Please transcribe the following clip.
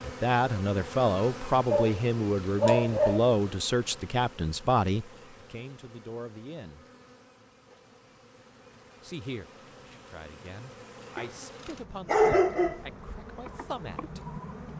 That another fellow, probably him who had remained below to search the captain's body, came to the door of the inn. "See here," she cried again, "I spit upon the flint, and crack my thumb at it."